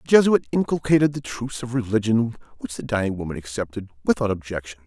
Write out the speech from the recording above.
Jesuit inculcated the truths of religion, which the dying woman accepted without objection.